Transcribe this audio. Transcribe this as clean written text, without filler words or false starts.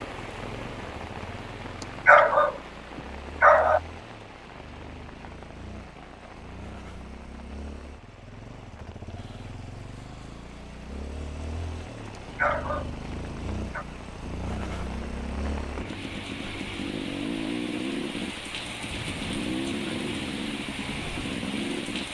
(no speech)